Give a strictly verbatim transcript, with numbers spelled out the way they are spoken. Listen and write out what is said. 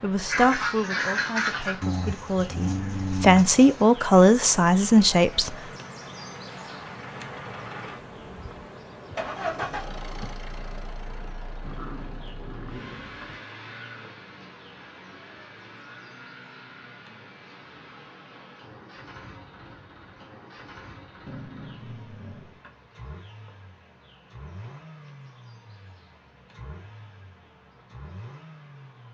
It was stuffed full with all kinds of paper of good quality, fancy, all colours, sizes and shapes.